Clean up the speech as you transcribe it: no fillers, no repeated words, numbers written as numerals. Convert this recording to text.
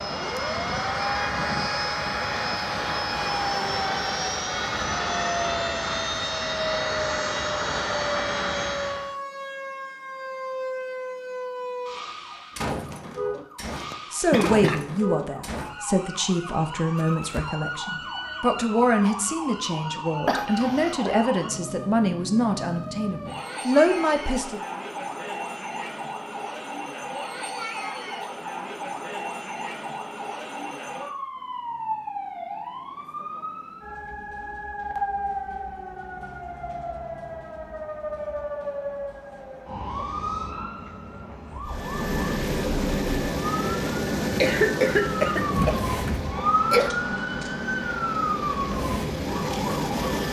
"So, Wavy, you are there," said the chief after a moment's recollection. Dr. Warren had seen the change wrought and had noted evidences that money was not unobtainable. "Load my pistol."